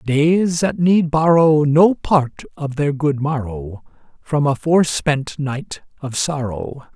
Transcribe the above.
days that need borrow no part of their good morrow from a forespent night of sorrow.